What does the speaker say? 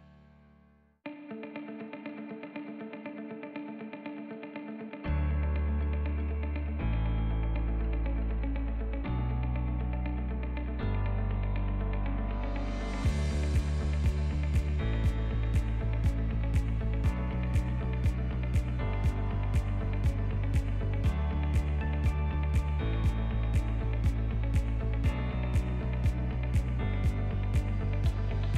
(no speech)